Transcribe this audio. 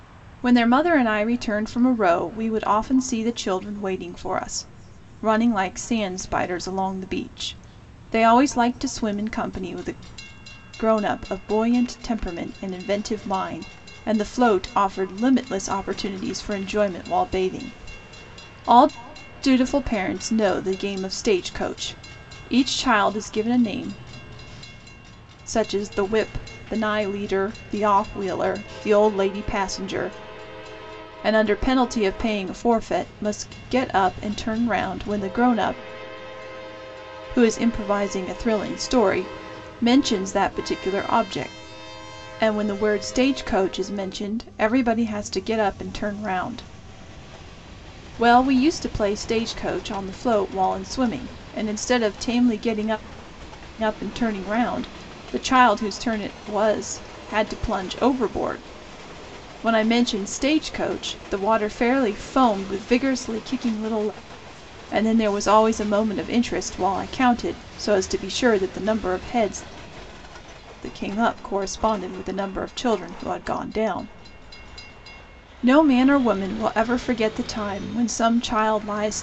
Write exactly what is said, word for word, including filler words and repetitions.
When their mother and I returned from a row we would often see the children waiting for us, running like sand spiders along the beach. They always liked to swim in company with a grown up of buoyant temperament and inventive mind, and the float offered limitless opportunities for enjoyment while bathing. All dutiful parents know the game of stagecoach. Each child is given a name, such as the whip, the nigh leader, the off-wheeler, the old lady passenger, and under penalty of paying a forfeit must get up and turn round when the grown-up, who is improvising a thrilling story, mentions that particular object. And when the word stagecoach is mentioned, everybody has to get up and turn round. Well, we used to play stagecoach on the float while in swimming, and instead of tamely getting up, up and turning round, the child whose turn it was had to plunge overboard. When I mentioned stagecoach, the water fairly foamed with vigorously kicking little legs, and then there was always a moment of interest while I counted, so as to be sure that the number of heads that came up corresponded with the number of children who had gone down. No man or woman will ever forget the time when some child lies